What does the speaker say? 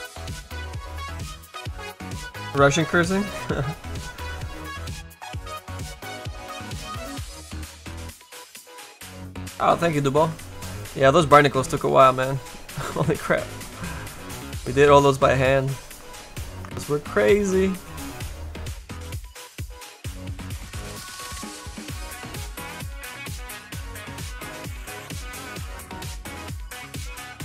Russian cursing? Oh, thank you, Dubal. Yeah, those barnacles took a while, man. Holy crap. We did all those by hand. Because we're crazy.